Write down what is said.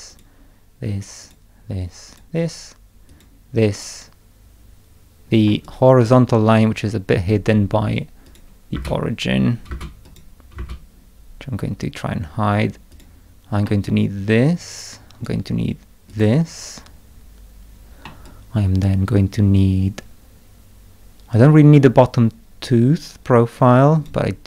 the horizontal line, which is a bit hidden by the origin, which I'm going to try and hide. I'm going to need this. I'm going to need this. I am then going to need, I don't really need the bottom tooth profile, but I